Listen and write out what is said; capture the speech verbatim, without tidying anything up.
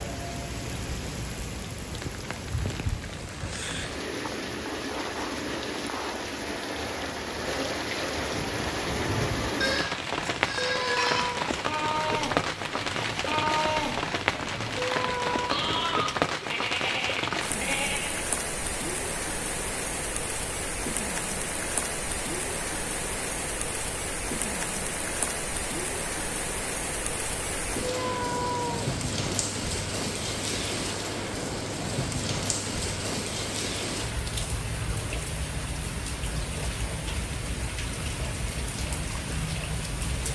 (no speech)